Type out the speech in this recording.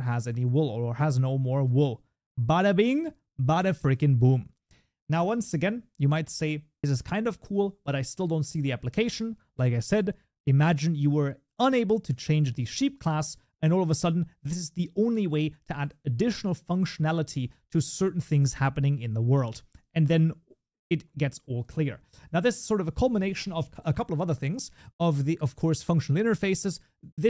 has any wool or has no more wool. Bada bing, bada freaking boom. Now, once again, you might say, this is kind of cool, but I still don't see the application. Like I said, imagine you were unable to change the sheep class, and all of a sudden, this is the only way to add additional functionality to certain things happening in the world. And then it gets all clear. Now, this is sort of a culmination of a couple of other things, of course, functional interfaces. This